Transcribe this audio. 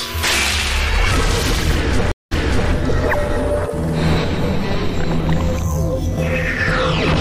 (no speech)